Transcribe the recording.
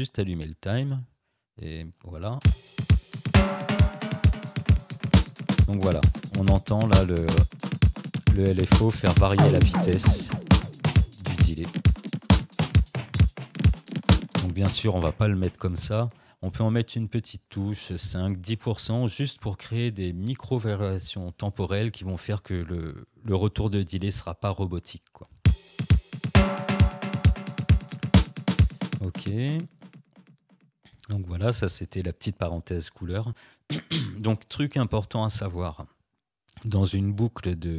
Juste allumer le time et voilà. Donc voilà, on entend là le LFO faire varier la vitesse du delay. Donc bien sûr, on va pas le mettre comme ça. On peut en mettre une petite touche, 5-10%, juste pour créer des micro-variations temporelles qui vont faire que le retour de delay ne sera pas robotique, quoi. Ok. Donc voilà, ça c'était la petite parenthèse couleur. Donc truc important à savoir, dans une boucle de